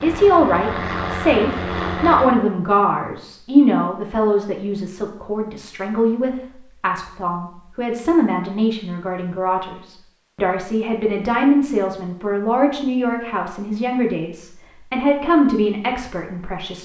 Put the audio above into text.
Is he all right? Safe? Not one of them Gars, you know, the fellows that use a silk cord to strangle you with?" asked Tom, who had some imagination regarding garroters. Darcy had been a diamond salesman for a large New York house in his younger days, and had come to be an expert in precious stones.